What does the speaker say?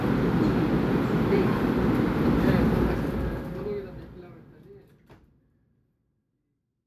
(no speech)